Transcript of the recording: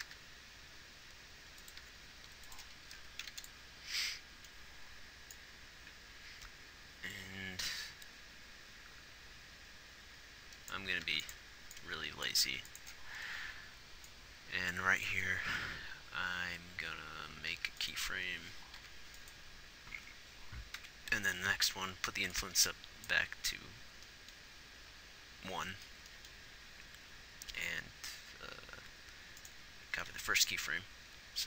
And I'm gonna be really lazy. And right here, I'm gonna make a keyframe. And then the next one, put the influence up back to 1. And copy the first keyframe.